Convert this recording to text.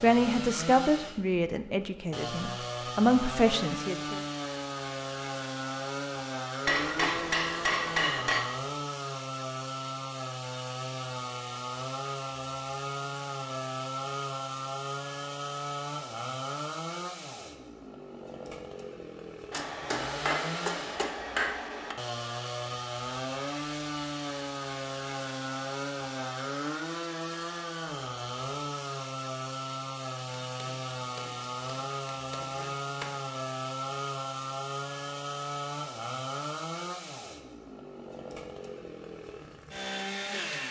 Granny had discovered, reared and educated him. Among professions he had